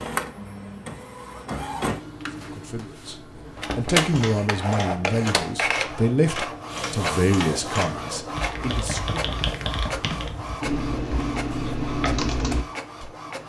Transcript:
And taking Miranda's money and valuables, they left to various comments.